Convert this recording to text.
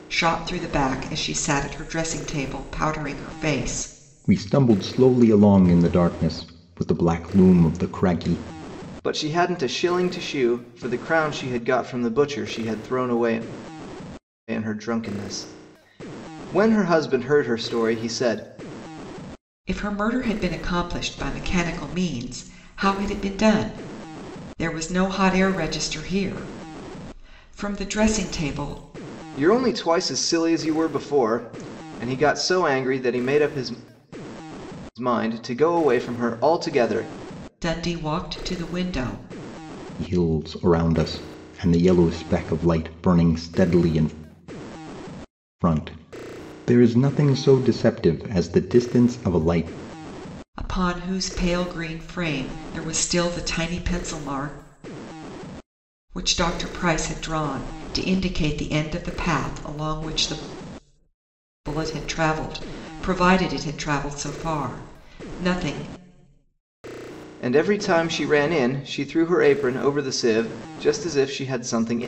shot through the back as she sat at her dressing table, powdering her face. We stumbled slowly along in the darkness, with the black loom of the craggy. But she hadn't a shilling to shew for the crown she had got from the butcher she had thrown away in her drunkenness. When her husband heard her story, he said, "If her murder had been accomplished by mechanical means, how had it been done? There was no hot air register here. From the dressing table..." "You're only twice as silly as you were before," and he got so angry that he made up his mind to go away from her altogether. Dundee walked to the window. The hills around us, and the yellow speck of light burning steadily in front. There is nothing so deceptive as the distance of a light, upon whose pale green frame there was still the tiny pencil mark which Dr. Price had drawn to indicate the end of the path along which the bullet had traveled, provided it had traveled so far. Nothing. And every time she ran in, she threw her apron over the sieve, just as if she had something